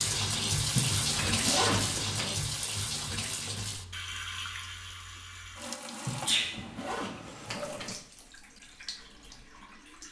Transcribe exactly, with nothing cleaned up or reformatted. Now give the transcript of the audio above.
(no speech)